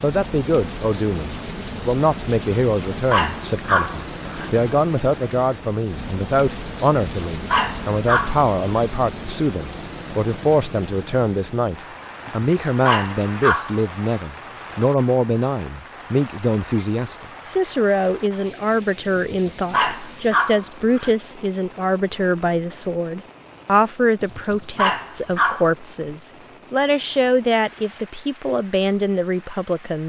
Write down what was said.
"Will that be good, O Duman? It will not make a hero's return," said Connachar. "Be I gone without regard for me, and without honour to me, and without power on my part to sue them, or to force them to return this night." A meeker man than this lived never, nor a more benign, meek though enthusiastic. Cicero is an arbiter in thought, just as Brutus is an arbiter by the sword. Offer the protests of corpses. Let us show that if the people abandon the Republicans,